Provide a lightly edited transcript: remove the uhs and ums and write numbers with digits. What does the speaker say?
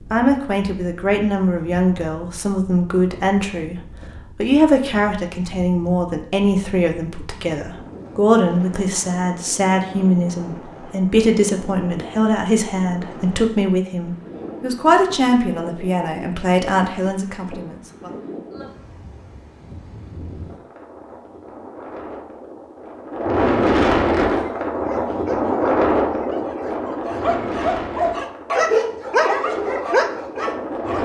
I'm acquainted with a great number of young girls, some of them good and true, but you have a character containing more than any three of them put together. Gordon, with his sad humanism and bitter disappointment, held out his hand and took me with him. He was quite a champion on the piano and played Aunt Helen's accompaniments.